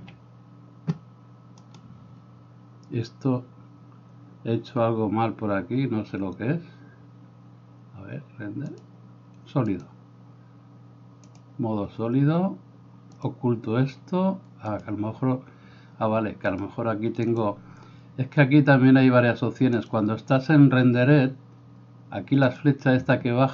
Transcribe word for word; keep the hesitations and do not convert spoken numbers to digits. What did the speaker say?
Esto he hecho algo mal por aquí, no sé lo que es. A ver, render. Sólido. Modo sólido. Oculto esto. Ah, que a lo mejor. Ah, vale, que a lo mejor aquí tengo. Es que aquí también hay varias opciones. Cuando estás en Rendered, aquí las flechas esta que baja.